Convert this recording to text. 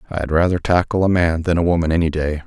I'd rather tackle a man than a woman any day.